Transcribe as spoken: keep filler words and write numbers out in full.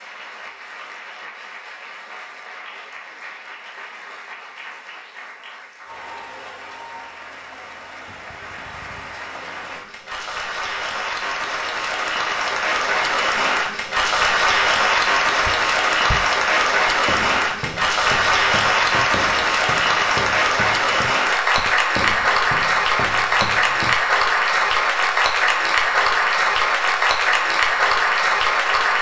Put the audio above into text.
(no speech)